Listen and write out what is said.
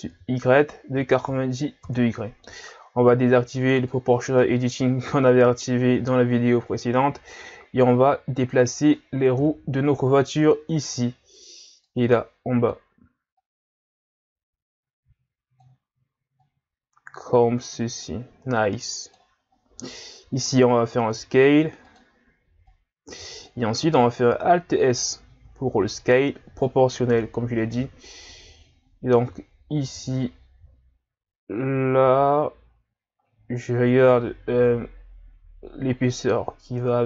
Y de 90 degrés. On va désactiver le proportional editing qu'on avait activé dans la vidéo précédente et on va déplacer les roues de nos covoitures ici et là en bas, comme ceci. Nice. Ici on va faire un scale et ensuite on va faire Alt S pour le scale proportionnel comme je l'ai dit. Et donc ici, là, je regarde l'épaisseur qui va